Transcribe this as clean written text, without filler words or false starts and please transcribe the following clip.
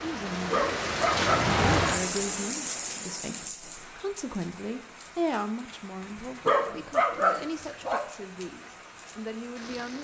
the Sphinx. Consequently, they are much more important to be caught by any such traps as these, and that he would be unwilling